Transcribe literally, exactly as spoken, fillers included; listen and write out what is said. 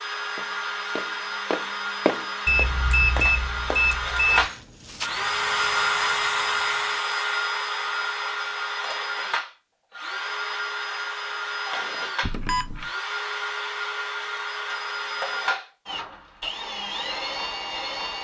(no speech)